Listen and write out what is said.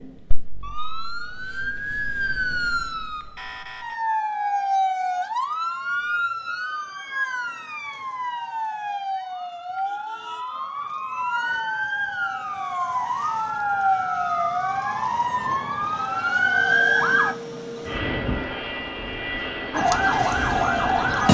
(no speech)